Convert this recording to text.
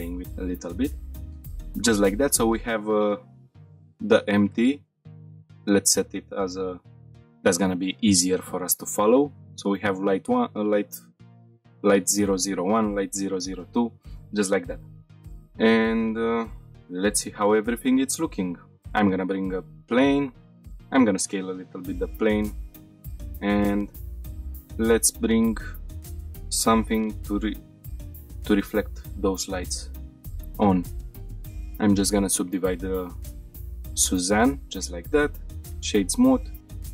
with a little bit, just like that. So we have the empty. Let's set it as a, that's gonna be easier for us to follow. So we have light 1, light 001, light 002, just like that. And let's see how everything is looking. I'm gonna bring a plane. I'm gonna scale a little bit the plane, and let's bring something to reflect those lights on. I'm just gonna subdivide the Suzanne just like that, shade smooth,